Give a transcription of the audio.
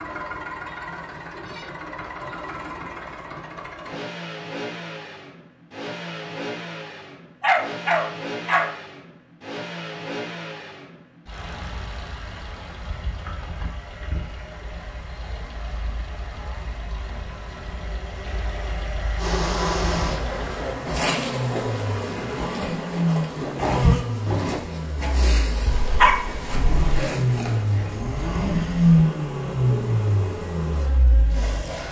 (no speech)